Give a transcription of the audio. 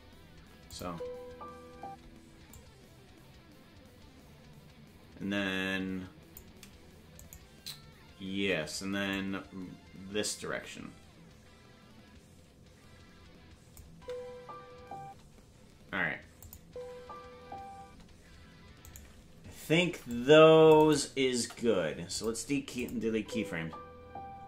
So. And then... Yes, and then this direction. Alright. I think those is good. So let's delete keyframes.